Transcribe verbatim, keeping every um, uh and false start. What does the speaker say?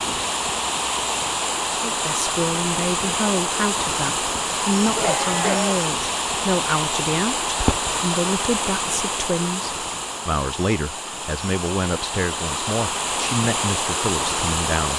Take their squalling baby home out of that and not get on her nerves. No hour to be out, and the little brats of twins. Hours later, as Mabel went upstairs once more, she met Mister Phillips coming down.